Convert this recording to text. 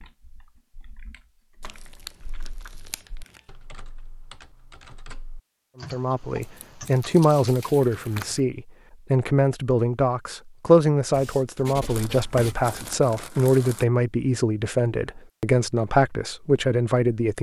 From Thermopylae, and 2 miles and a quarter from the sea, and commenced building docks, closing the side towards Thermopylae just by the pass itself in order that they might be easily defended against Naupactus, which had invited the Athenians